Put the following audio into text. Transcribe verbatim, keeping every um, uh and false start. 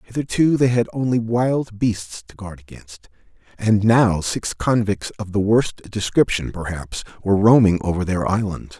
Hitherto they had only wild beasts to guard against, and now six convicts of the worst description, perhaps, were roaming over their island.